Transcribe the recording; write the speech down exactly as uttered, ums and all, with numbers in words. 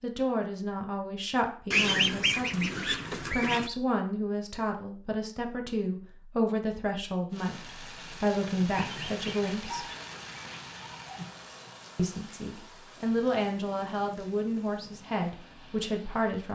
The door does not always shut behind us suddenly. Perhaps one who has toddled but a step or two over the threshold might, by looking back, catch a glimpse. And little Angela held the wooden horse's head, which had parted from